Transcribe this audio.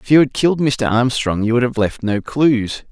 If you had killed Mr. Armstrong, you would have left no clues.